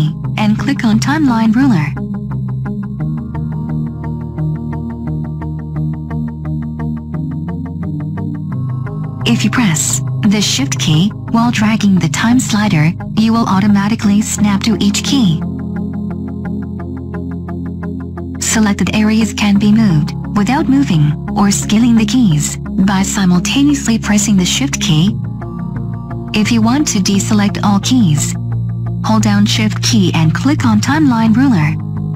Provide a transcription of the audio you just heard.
and click on Timeline Ruler. If you press the Shift key while dragging the time slider, you will automatically snap to each key. Selected areas can be moved without moving or scaling the keys by simultaneously pressing the Shift key. If you want to deselect all keys, hold down Shift key and click on Timeline Ruler.